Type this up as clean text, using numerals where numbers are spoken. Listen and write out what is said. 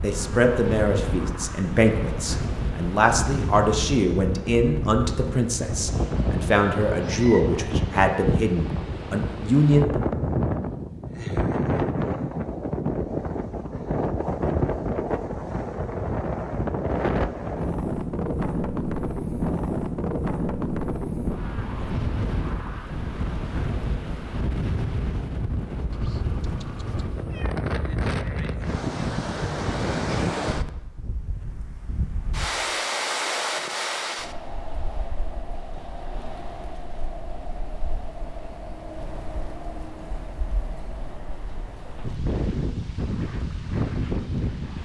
They spread the marriage feasts and banquets, and lastly Ardashir went in unto the princess, and found her a jewel which had been hidden, an union.